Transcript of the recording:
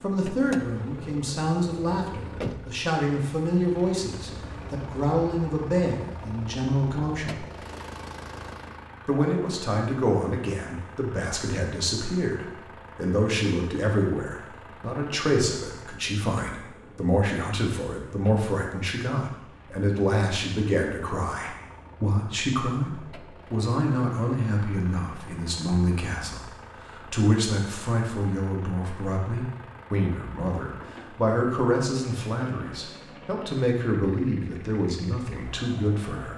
From the third room came sounds of laughter, the shouting of familiar voices, the growling of a bear in general commotion. But when it was time to go on again, the basket had disappeared, and though she looked everywhere, not a trace of it could she find. The more she hunted for it, the more frightened she got, and at last she began to cry. What, she cried? Was I not unhappy enough in this lonely castle, to which that frightful yellow dwarf brought me? Queen, her mother, by her caresses and flatteries, helped to make her believe that there was nothing too good for her.